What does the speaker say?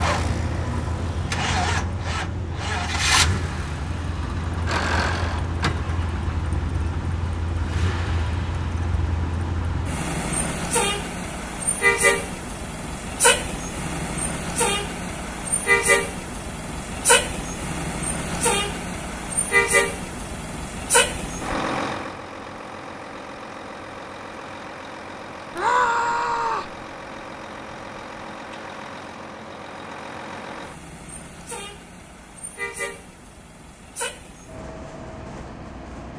(no speech)